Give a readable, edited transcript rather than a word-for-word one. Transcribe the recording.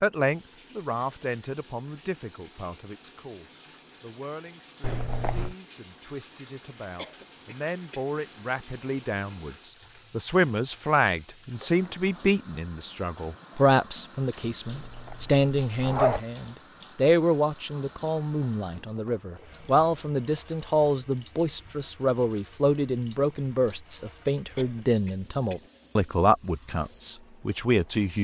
At length the raft entered upon the difficult part of its course. The whirling stream seized and twisted it about, and then bore it rapidly downwards. The swimmers flagged, and seemed to be beaten in the struggle. Perhaps from the casement, standing hand in hand, they were watching the calm moonlight on the river, while from the distant halls the boisterous revelry floated in broken bursts of faint-heard din and tumult. Little upward cuts, which we are too